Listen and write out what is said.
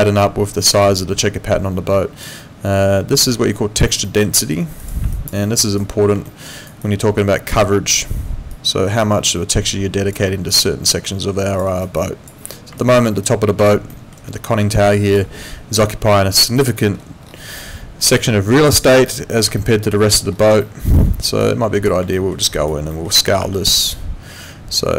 adding up with the size of the checker pattern on the boat. This is what you call texture density, and this is important when you're talking about coverage. So how much of a texture you're dedicating to certain sections of our boat. So at the moment, the top of the boat, the conning tower here, is occupying a significant section of real estate as compared to the rest of the boat. So it might be a good idea, we'll just go in and we'll scale this. So